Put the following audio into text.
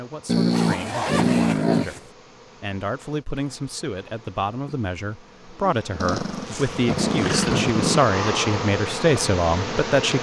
what sort of cream he wanted to measure, and artfully putting some suet at the bottom of the measure, brought it to her, with the excuse that she was sorry that she had made her stay so long, but that she